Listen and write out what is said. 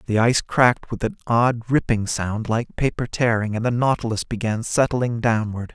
The ice cracked with an odd ripping sound like paper tearing, and the Nautilus began settling downward.